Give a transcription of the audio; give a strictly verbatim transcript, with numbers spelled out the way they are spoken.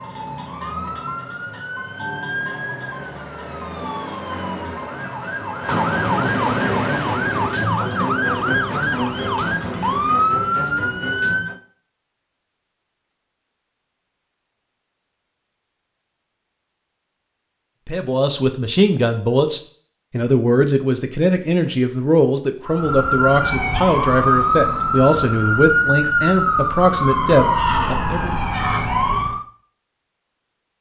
Pebbles with machine gun bullets. In other words, it was the kinetic energy of the rolls that crumbled up the rocks with pile-driver effect. We also knew the width, length, and approximate depth of every